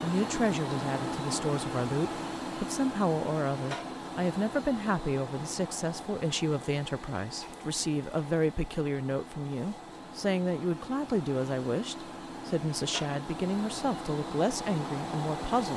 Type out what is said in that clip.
A new treasure was added to the stores of our loot, but somehow or other, I have never been happy over the successful issue of the Enterprise. Receive a very peculiar note from you, saying that you would gladly do as I wished, said Mrs. Shad, beginning herself to look less angry and more puzzled